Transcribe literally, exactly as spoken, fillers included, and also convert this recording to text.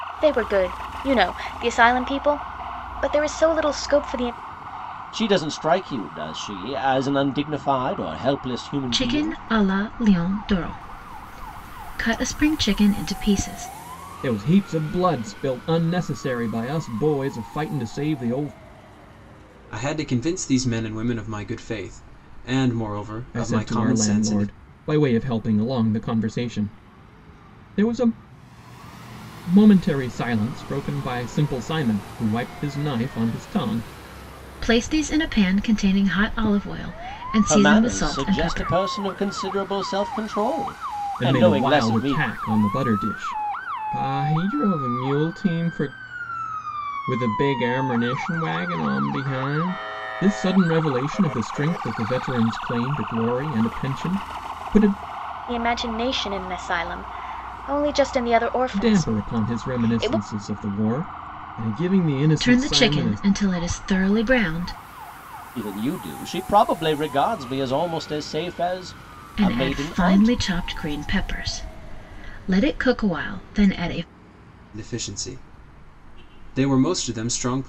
They were good. You know, the asylum people. But there is so little scope for the... She doesn't strike you, does she, as an undignified or helpless human being? Chicken a la Leon Duro. Cut a spring chicken into pieces. There was heaps of blood spilt unnecessary by us boys a fighting to save the old... I had to convince these men and women of my good faith, and, moreover, I of my common sense and... by way of helping along the conversation. There was a momentary silence broken by Simple Simon, who wiped his knife on his tongue. Place these in a pan containing hot olive oil, and season with salt and pepper. Suggest a person of considerable self-control, and, and made knowing a wild attack on the butter dish. Ah, uh, he drove a mule team for... with a big ammunition wagon on behind. This sudden revelation of the strength of the veteran's claim to glory and a pension put a... the imagination in an asylum, only just in the other orphans. Damper upon his reminiscences of the war, and giving the innocent Turn the Simon chicken a... until it is thoroughly browned. Than you do, she probably regards me as almost as safe as and a maiden add finely out. chopped green peppers. Let it cook a while, then add a... deficiency. They were most of them strong...